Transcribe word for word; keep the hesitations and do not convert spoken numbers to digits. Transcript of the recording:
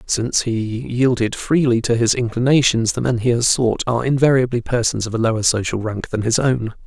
Since he yielded freely to his inclinations, the men he has sought are invariably persons of a lower social rank than his own.